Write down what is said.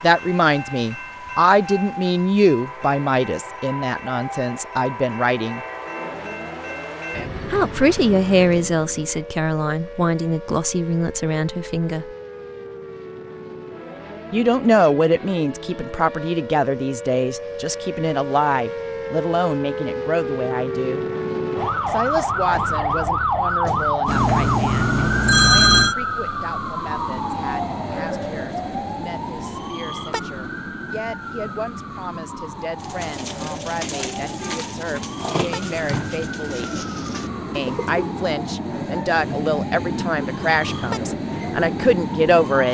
That reminds me, I didn't mean you by Midas in that nonsense I'd been writing. How pretty your hair is, Elsie, said Caroline, winding the glossy ringlets around her finger. You don't know what it means keeping property together these days, just keeping it alive, let alone making it grow the way I do. Silas Watson was an honorable and upright man, and his frequent doubtful methods had, in past years, met his severe censure. Yet he had once promised his dead friend, Tom Bradley, that he would serve Jane Merritt faithfully. I flinch and duck a little every time the crash comes, and I couldn't get over it.